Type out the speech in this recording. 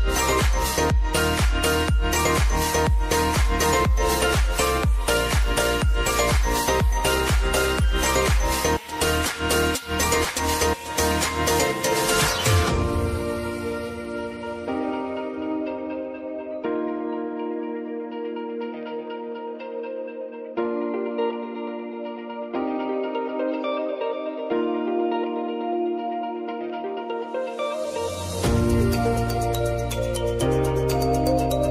(no speech)